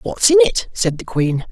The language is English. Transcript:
"What's in it?" said the Queen.